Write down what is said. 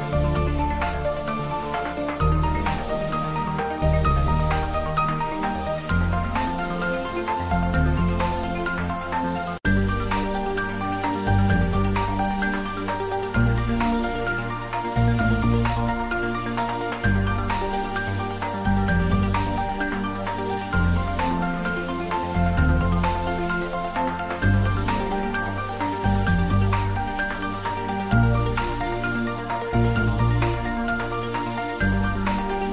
(no speech)